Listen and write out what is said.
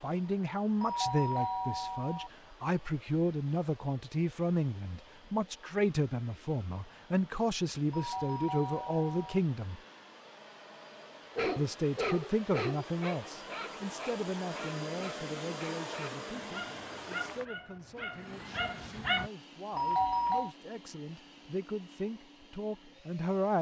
Finding how much they liked this fudge, I procured another quantity from England, much greater than the former, and cautiously bestowed it over all the kingdom. The states could think of nothing else. Instead of enacting laws for the regulation of the people, instead of consulting what should seem most wise, most excellent, they could think, talk, and harangue